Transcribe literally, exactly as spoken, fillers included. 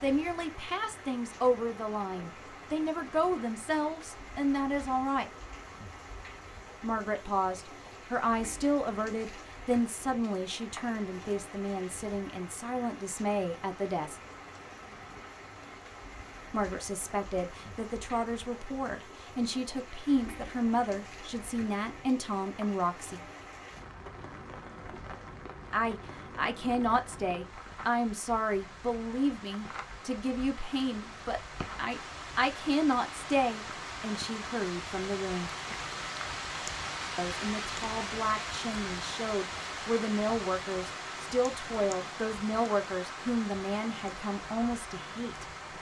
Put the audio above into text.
They merely pass things over the line. They never go themselves, and that is all right. Margaret paused, her eyes still averted. Then suddenly she turned and faced the man sitting in silent dismay at the desk. Margaret suspected that the Trotters were poor, and she took pains that her mother should see Nat and Tom and Roxy. I, I cannot stay. I am sorry, believe me, to give you pain, but I, I cannot stay. And she hurried from the room. And the tall black chimneys showed where the mill workers still toiled, those mill workers whom the man had come almost to hate.